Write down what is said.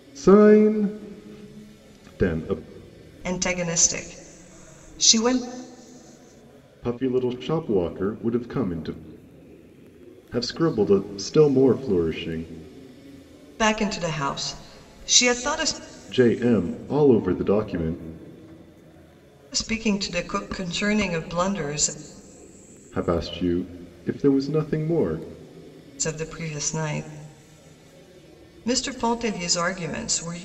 Sign. Then antagonistic. She went. Puffy little shopwalker would have come into. Have scribbled a still more flourishing. Back into the house. She had thought of JM all over the document. Speaking to the cook concerning of blunders. Have asked you if there was nothing more. Of the previous night. Mr. Pontelier's arguments were